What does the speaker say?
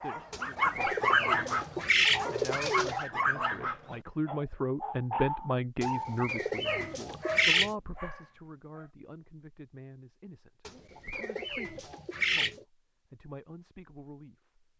There's and now I had to answer it. I cleared my throat and bent my gaze nervously on the floor. The law professes to regard the unconvicted man as innocent. So does treat him, and to my unspeakable relief,